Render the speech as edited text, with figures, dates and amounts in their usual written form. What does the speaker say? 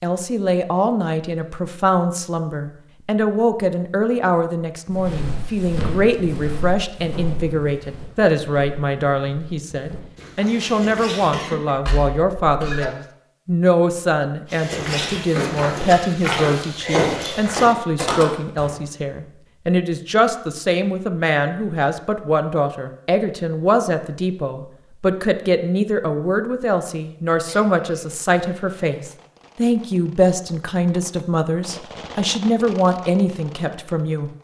Elsie lay all night in a profound slumber and awoke at an early hour the next morning, feeling greatly refreshed and invigorated. "That is right, my darling," he said, "and you shall never want for love while your father lives." "No, son," answered Mr. Dinsmore, patting his rosy cheek and softly stroking Elsie's hair. "And it is just the same with a man who has but one daughter." Egerton was at the depot, but could get neither a word with Elsie nor so much as a sight of her face. "Thank you, best and kindest of mothers. I should never want anything kept from you."